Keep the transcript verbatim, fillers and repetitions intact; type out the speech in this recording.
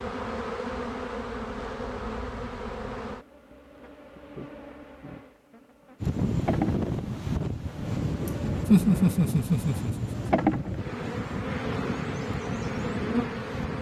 (no speech)